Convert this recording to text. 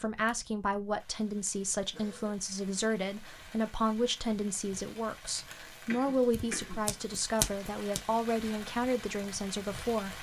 from asking by what tendencies such influence is exerted, and upon which tendencies it works. Nor will we be surprised to discover that we have already encountered the dream censor before,